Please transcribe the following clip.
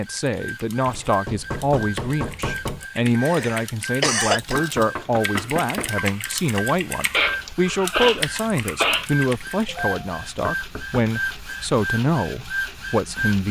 can't say that nostoc is always greenish, any more than I can say that blackbirds are always black, having seen a white one. We shall quote a scientist who knew a flesh-colored nostoc when, so to know what's convenient.